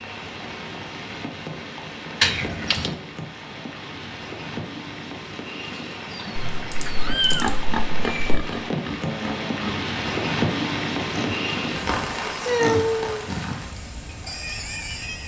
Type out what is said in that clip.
(no speech)